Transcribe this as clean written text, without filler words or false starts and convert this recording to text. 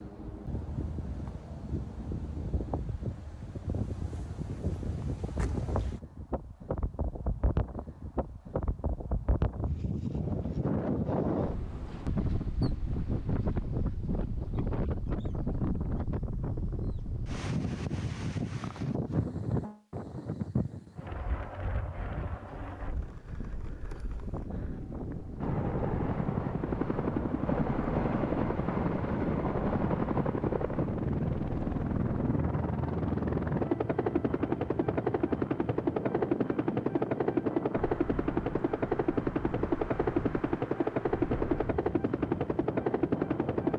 (no speech)